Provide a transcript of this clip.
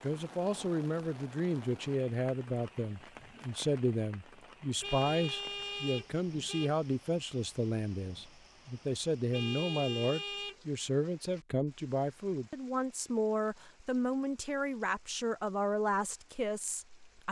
Joseph also remembered the dreams which he had had about them, and said to them, "You spies, you have come to see how defenseless the land is." But they said to him, "No, my lord, your servants have come to buy food." Once more, the momentary rapture of our last kiss.